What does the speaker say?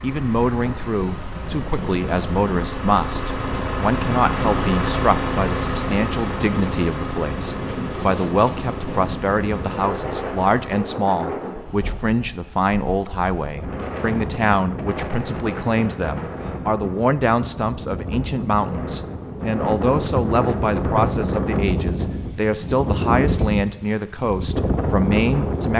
even motoring through too quickly as motorists must, one cannot help being struck by the substantial dignity of the place, by the well-kept prosperity of the houses, large and small, which fringe the fine old highway. Bring the town, which principally claims them, are the worn-down stumps of ancient mountains, and although so leveled by the process of the ages, they are still the highest land near the coast from Maine to